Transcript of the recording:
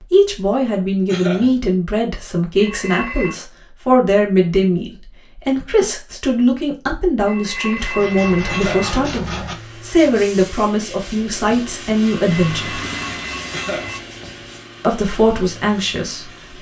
Each boy had been given meat and bread, some cakes and apples for their midday meal. And Chris stood looking up and down the street for a moment before starting, savoring the promise of new sights and new adventure. Of the fort was anxious.